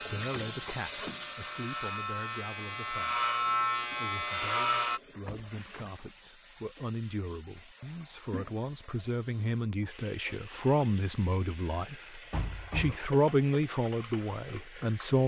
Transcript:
There lay the cat, asleep on the bare gravel of the path, as if beds, rugs, and carpets were unendurable for at once preserving him and Eustacia from this mode of life. She throbbingly followed the way, and saw